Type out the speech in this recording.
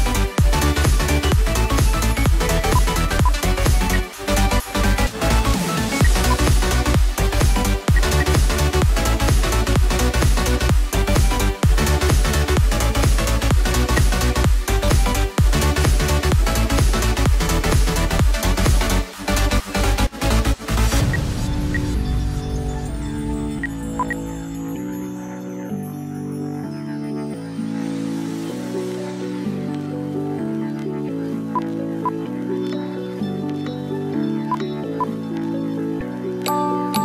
(no speech)